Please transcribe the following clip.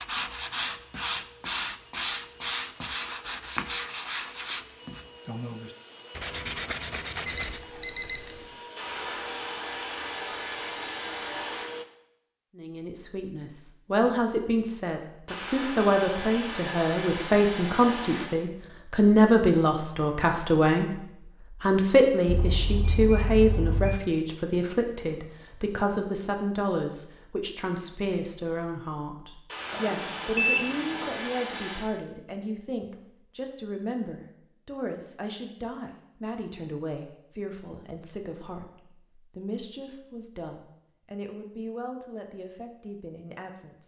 Tamamdır. In its sweetness. Well has it been said that whosoever prays to her with faith and constancy can never be lost or cast away. And fitly is she too a haven of refuge for the afflicted, because of the $7 which transpierced her own heart. Yes, but if it means that we are to be parted, and you think, just to remember, Doris, I should die. Mattie turned away, fearful and sick of heart. The mischief was done, and it would be well to let the effect deepen in absence.